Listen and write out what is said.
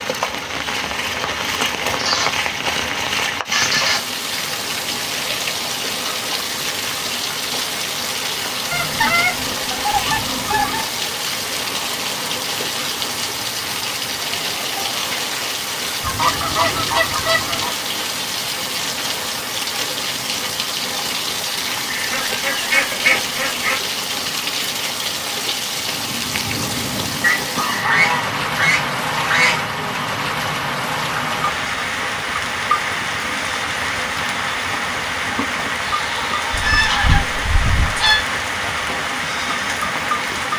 (no speech)